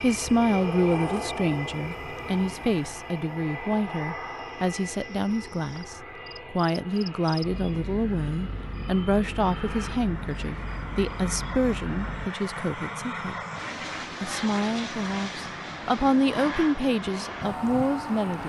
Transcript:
His smile grew a little stranger, and his face a degree whiter, as he set down his glass, quietly glided a little away, and brushed off with his handkerchief the aspersion which his coat had suffered. A smile, perhaps, upon the open pages of Moore's Melody